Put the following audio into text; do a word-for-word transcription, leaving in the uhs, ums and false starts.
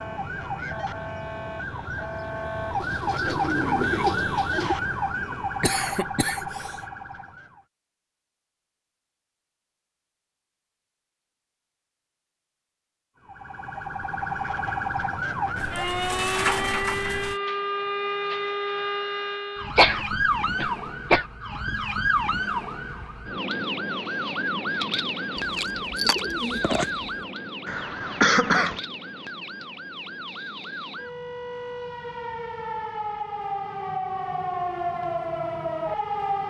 (no speech)